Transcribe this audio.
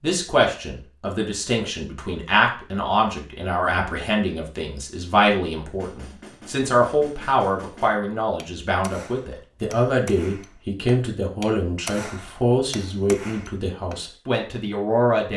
This question of the distinction between act and object in our apprehending of things is vitally important, since our whole power of acquiring knowledge is bound up with it. The other day, he came to the hall and tried to force his way into the house. Went to the Aurora